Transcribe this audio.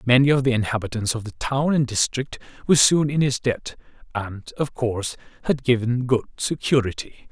Many of the inhabitants of the town and district were soon in his debt, and, of course, had given good security.